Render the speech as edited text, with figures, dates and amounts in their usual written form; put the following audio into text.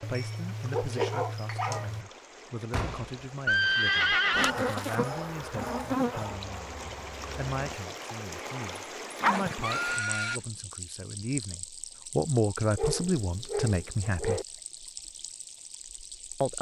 Place them in the position of trust and honour, with a little cottage of my own to live in, with my land on the estate of the Birmingham, and my accounts from year to year, and my pipe and my Robinson Crusoe in the evening. What more could I possibly want to make me happy?